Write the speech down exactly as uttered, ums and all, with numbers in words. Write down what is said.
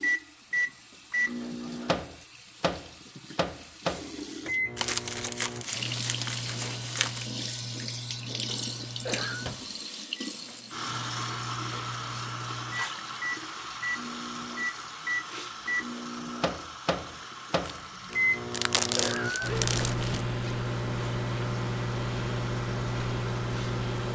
(no speech)